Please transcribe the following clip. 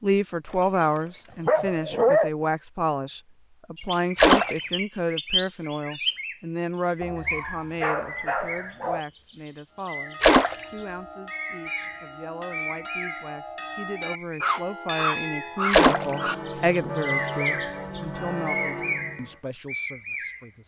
Leave for 12 hours and finish with a wax polish, applying first a thin coat of paraffin oil and then rubbing with a pomade of prepared wax made as follows: 2 ounces each of yellow and white beeswax heated over a slow fire in a clean vessel, agate ware is good, until melted. Special service for this